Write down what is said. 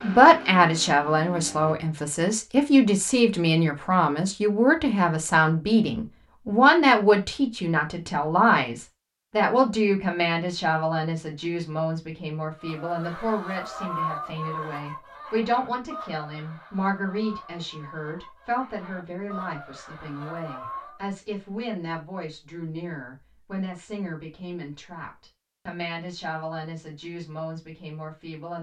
But, added Chauvelin with slow emphasis, if you deceived me in your promise, you were to have a sound beating, one that would teach you not to tell lies. That will do, commanded Chauvelin, as the Jew's moans became more feeble and the poor wretch seemed to have fainted away. We don't want to kill him. Marguerite, as she heard, felt that her very life was slipping away, as if when that voice drew nearer, when that singer became entrapped. Commanded Chauvelin, as the Jew's moans became more feeble and